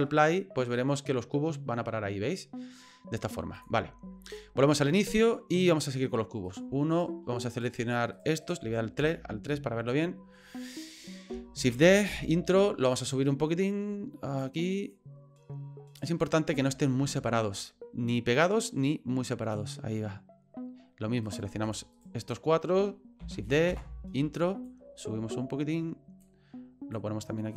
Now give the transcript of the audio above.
Play, pues veremos que los cubos van a parar ahí, ¿veis? De esta forma, vale. Volvemos al inicio y vamos a seguir con los cubos. Uno, vamos a seleccionar estos, le voy a dar al 3 para verlo bien. Shift D, intro, lo vamos a subir un poquitín aquí. Es importante que no estén muy separados, ni pegados ni muy separados. Ahí va. Lo mismo, seleccionamos estos 4, Shift D, intro, subimos un poquitín, lo ponemos también aquí.